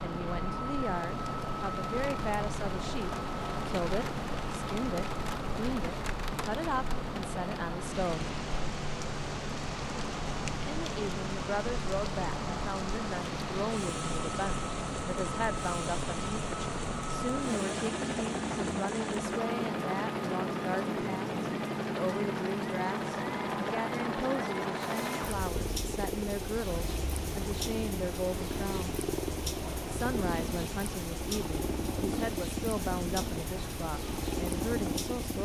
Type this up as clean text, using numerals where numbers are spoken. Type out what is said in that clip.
And he went into the yard, caught the very fattest of the sheep, killed it, skinned it, cleaned it, cut it up, and set it on the stove. In the evening, the brothers rode back and found Midnight groaning near the bench, with his head bound up underneath the tree. Soon they were taking beats and running this way and that along the garden paths and over the green grass, and gathering posies of shining flowers set in their girdles and to shame their golden crowns. Sunrise went hunting this evening. His head was still bound up in a dishcloth, and hurting so sore